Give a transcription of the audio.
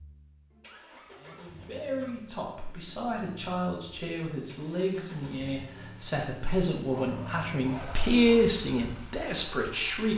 At the very top, beside a child's chair with its legs in the air, sat a peasant woman uttering piercing and desperate shrieks.